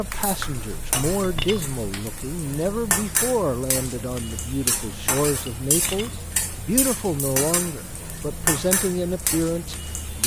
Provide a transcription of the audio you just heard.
Passengers, more dismal looking, never before landed on the beautiful shores of Naples, beautiful no longer, but presenting an appearance